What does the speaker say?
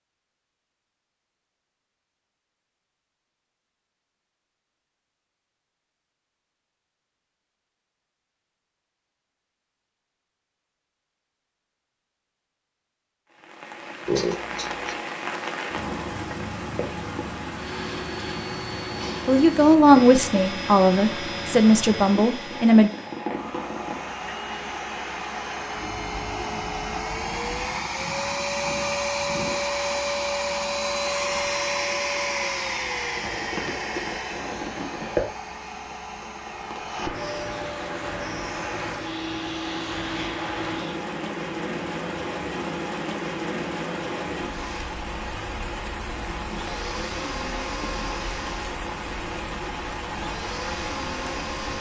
"Will you go along with me, Oliver?" said Mr. Bumble in a